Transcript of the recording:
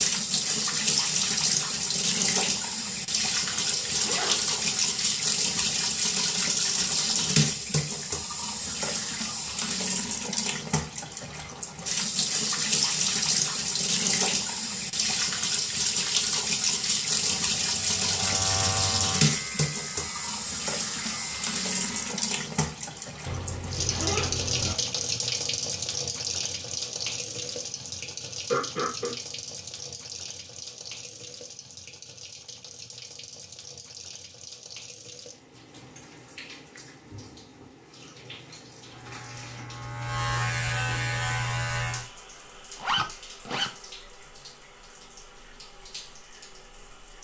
(no speech)